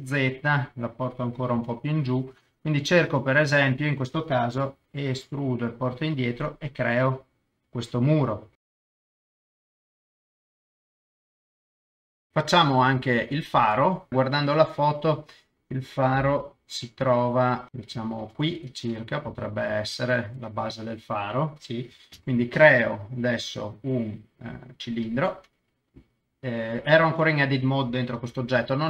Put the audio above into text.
Z, la porto ancora un po' più in giù, quindi cerco per esempio in questo caso estrudo e porto indietro e creo questo muro. Facciamo anche il faro. Guardando la foto, il faro si trova, diciamo, qui circa, potrebbe essere la base del faro, sì. Quindi creo adesso un cilindro. Ero ancora in edit mode dentro questo oggetto, non